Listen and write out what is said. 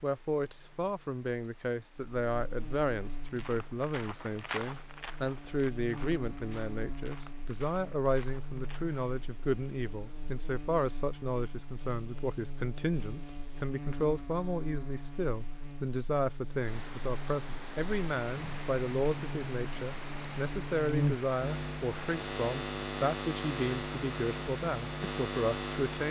Wherefore it is far from being the case that they are at variance through both loving the same thing, and through the agreement in their natures, desire arising from the true knowledge of good and evil, in so far as such knowledge is concerned with what is contingent, can be controlled far more easily still than desire for things that are present. Every man, by the laws of his nature, necessarily desire or shrink from that which he deems to be good or bad. This will for us to attain